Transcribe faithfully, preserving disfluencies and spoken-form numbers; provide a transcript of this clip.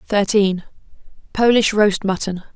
thirteen. Polish roast mutton.